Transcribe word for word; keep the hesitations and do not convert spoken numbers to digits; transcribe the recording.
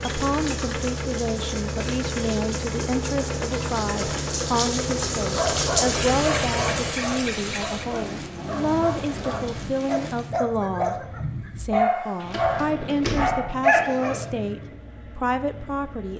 Upon the complete devotion of each man to the interest of the tribe on which he spoke, as well as that of the community as a whole. Love is the fulfilling of the law. Saint Paul. Pride enters the pastoral state. Private property